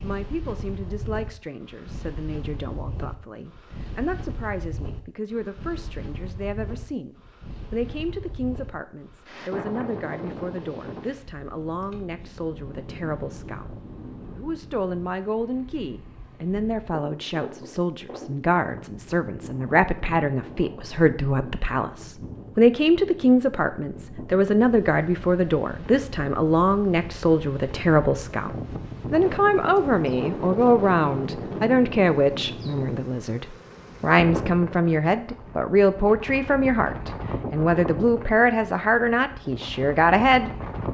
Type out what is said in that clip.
"My people seem to dislike strangers," said the major domo thoughtfully, "and that surprises me, because you are the first strangers they have ever seen." When they came to the King's apartments, there was another guard before the door, this time a long-necked soldier with a terrible scowl. "Who has stolen my golden key?" And then there followed shouts of soldiers and guards and servants, and the rapid pattering of feet was heard throughout the palace. When they came to the King's apartments, there was another guard before the door, this time a long-necked soldier with a terrible scowl. "Then climb over me, or go around. I don't care which," murmured the lizard. "Rhymes come from your head, but real poetry from your heart. And whether the blue parrot has a heart or not, he's sure got a head."